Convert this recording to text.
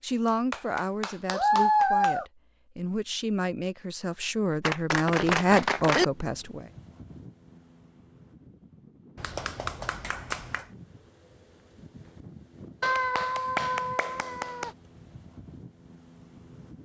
She longed for hours of absolute quiet, in which she might make herself sure that her malady had also passed away.